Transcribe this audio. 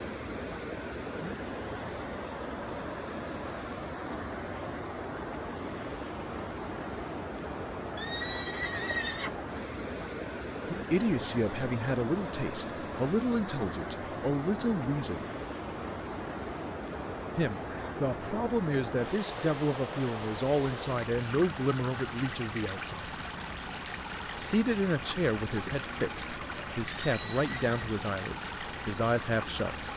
The idiocy of having had a little taste, a little intelligence, a little reason. The problem is that this devil of a feeling is all inside and no glimmer of it reaches the outside. Seated in a chair with his head fixed, his cap right down to his eyelids, his eyes half shut,